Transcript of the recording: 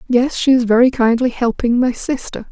Yes, she is very kindly helping my sister.